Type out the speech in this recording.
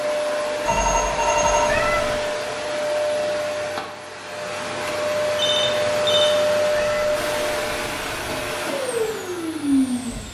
(no speech)